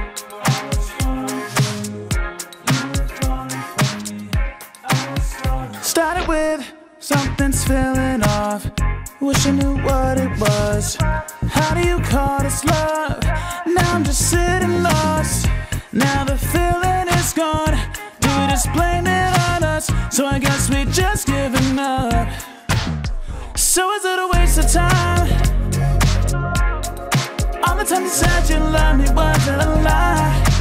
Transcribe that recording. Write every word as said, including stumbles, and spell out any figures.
Started with something's feeling off. Wish I knew what it was. How do you call this love? Now I'm just sitting lost. Now the feeling is gone. Do we just blame it on us? So I guess we just giving up. So is it a waste of time? All the time you said you love me, was it a lie?